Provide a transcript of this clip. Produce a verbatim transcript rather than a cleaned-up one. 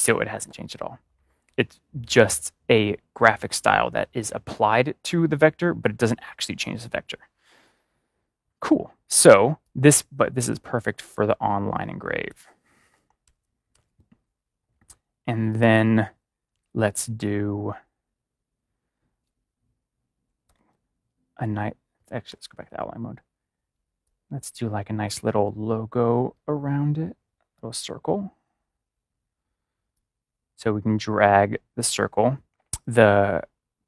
So it hasn't changed at all. It's just a graphic style that is applied to the vector, but it doesn't actually change the vector. Cool. So this, but this is perfect for the online engrave. And then let's do a nice, actually, let's go back to outline mode. Let's do like a nice little logo around it, a little circle. So we can drag the circle. The